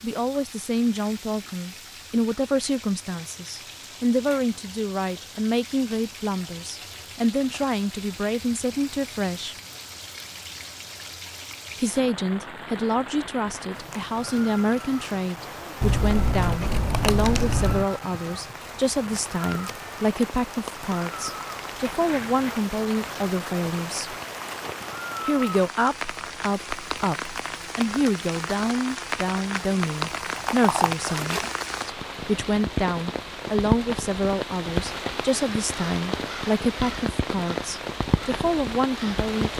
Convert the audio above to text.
be always the same John Falcon, in whatever circumstances, endeavoring to do right and making great blunders, and then trying to be brave in setting to afresh. His agent had largely trusted a house in the American trade, which went down, along with several others, just at this time, like a pack of cards, the fall of one compelling other failures. Here we go up, up, up, and here we go down, down, downing, nursery song, which went down, along with several others, just at this time, like a pack of cards, the fall of one compelling